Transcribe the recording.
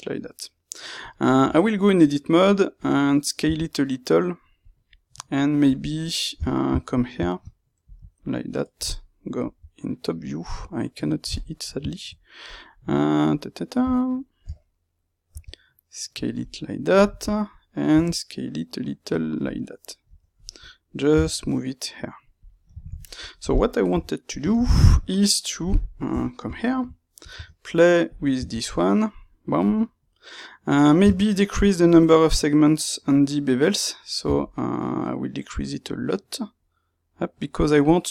like that. I will go in edit mode and scale it a little, and maybe come here, like that, go in top view, I cannot see it sadly, scale it like that, and scale it a little like that, just move it here. So what I wanted to do is to come here, play with this one, boom, maybe decrease the number of segments on the bevels, so I will decrease it a lot, because I want